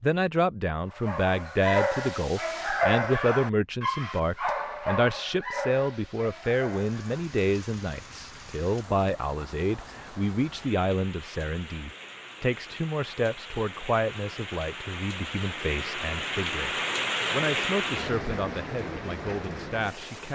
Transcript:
Then I dropped down from Baghdad to the Gulf, and with other merchants embarked, and our ship sailed before a fair wind many days and nights, till, by Allah's aid, we reached the island of Serendib. It takes 2 more steps toward quietness of light to read the human face and figure. When I smote the serpent on the head with my golden staff, she